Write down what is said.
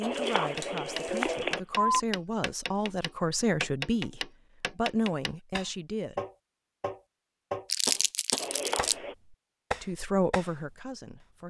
A ride across the country. The Corsair was all that a Corsair should be, but knowing, as she did, to throw over her cousin for